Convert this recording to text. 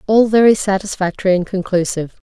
All very satisfactory and conclusive.